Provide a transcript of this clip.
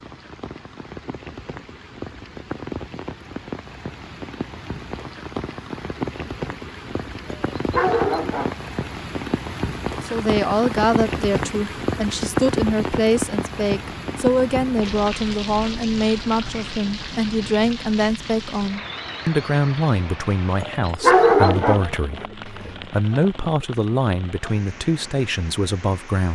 So they all gathered there too, and she stood in her place and spake. So again they brought him the horn and made much of him, and he drank and then spake on. Underground line between my house and laboratory, and no part of the line between the two stations was above ground.